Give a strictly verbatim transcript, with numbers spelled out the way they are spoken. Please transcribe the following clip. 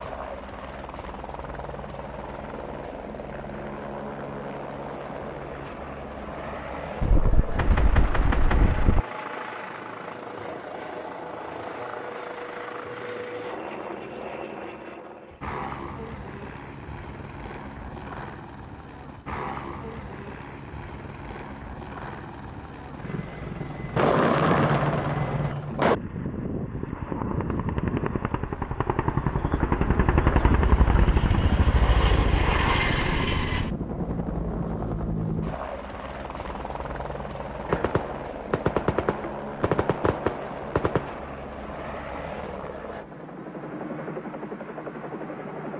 (no speech)